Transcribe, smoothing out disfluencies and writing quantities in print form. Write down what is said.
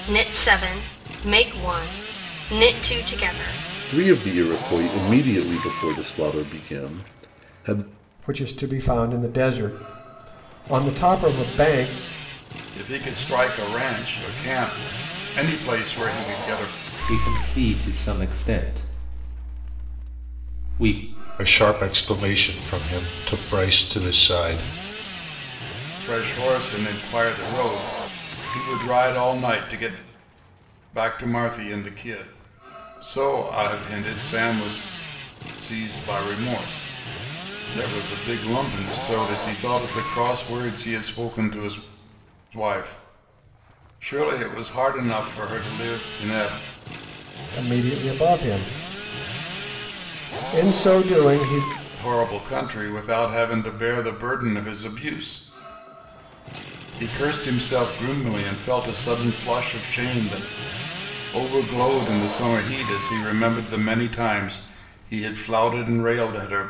knit 7, make 1, knit 2 together. 3 of the Iroquois, immediately before the slaughter began, which is to be found in the desert, on the top of a bank. If he could strike a ranch, a camp, any place where he could get he can see to some extent. A sharp exclamation from him took Bryce to his side. Fresh horse and inquire the road. He would ride all night to get back to Marthy and the kid. So, I have hinted, Sam was seized by remorse. There was a big lump in his throat as he thought of the cross words he had spoken to his wife. Surely it was hard enough for her to live in that. Immediately above him. In so doing, he horrible country without having to bear the burden of his abuse. He cursed himself gloomily and felt a sudden flush of shame that overglowed in the summer heat as he remembered the many times he had flouted and railed at her